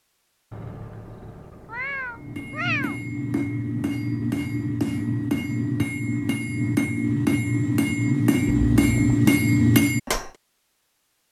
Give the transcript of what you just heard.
(no speech)